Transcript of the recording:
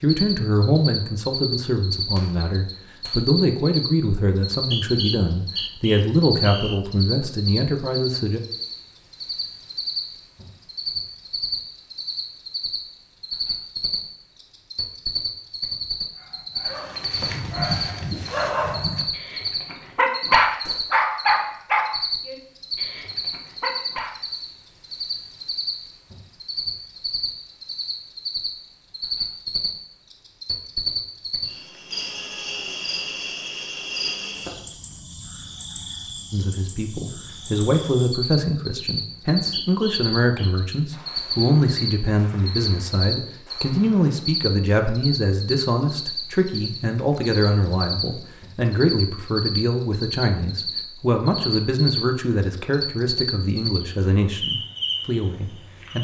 She returned to her home and consulted the servants upon the matter, but though they quite agreed with her that something should be done, they had little capital to invest in the enterprises suggested. Of his people. His wife was a professing Christian. Hence, English and American merchants, who only see Japan from the business side, continually speak of the Japanese as dishonest, tricky, and altogether unreliable, and greatly prefer to deal with the Chinese, who have much of the business virtue that is characteristic of the English as a nation. Flee away.